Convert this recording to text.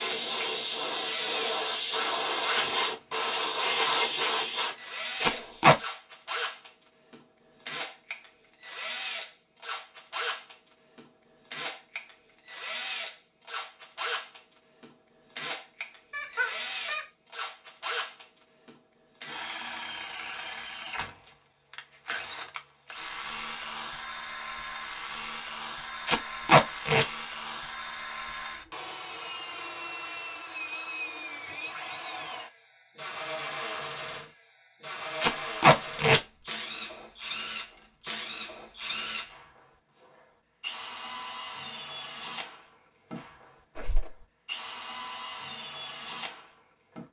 (no speech)